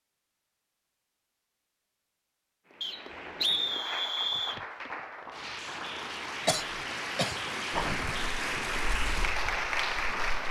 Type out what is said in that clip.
(no speech)